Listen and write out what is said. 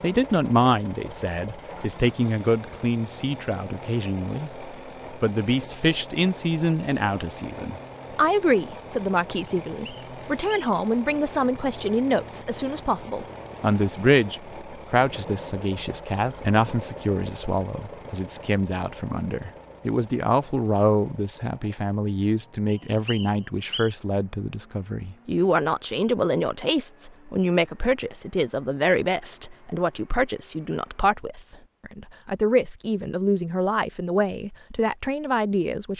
They did not mind, they said, his taking a good clean sea trout occasionally. But the beast fished in season and out of season. I agree, said the Marquise eagerly. Return home and bring the sum in question in notes as soon as possible. On this bridge crouches this sagacious cat and often secures a swallow as it skims out from under. It was the awful row this happy family used to make every night which first led to the discovery. You are not changeable in your tastes. When you make a purchase, it is of the very best, and what you purchase you do not part with. At the risk even of losing her life in the way to that train of ideas which